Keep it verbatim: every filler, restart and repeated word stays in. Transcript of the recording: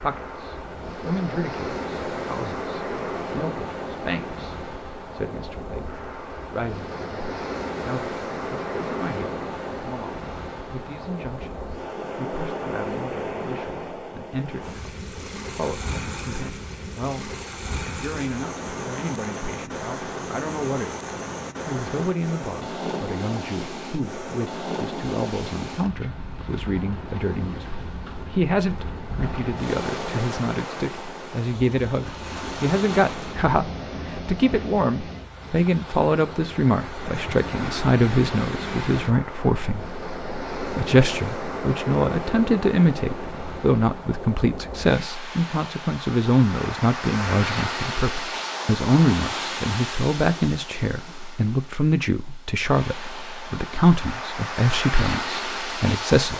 Pockets, women's ridicules, houses, mortgages, banks, said Mister Wegg, rising from the table. Now, with closing my head, come along. With these injunctions, we pushed the rattling boat to the shore and entered the house, followed by the two men. "Well, if here ain't enough to put anybody's patience out, I don't know what is." There was nobody in the bar but a young Jew, who, with his two elbows on the counter, was reading a dirty newspaper. "He hasn't," repeated the other to his knotted stick, as he gave it a hug. "He hasn't got, ha ha, to keep it warm." Fagin followed up this remark by striking the side of his nose with his right forefinger, a gesture which Noah attempted to imitate, though not with complete success, in consequence of his own nose not being large enough for the purpose. His own remarks, then he fell back in his chair and looked from the Jew to Charlotte with a countenance of ashy paleness and excessive